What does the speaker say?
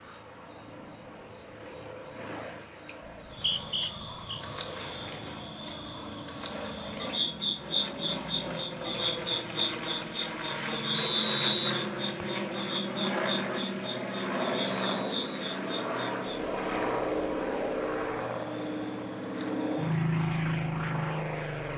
(no speech)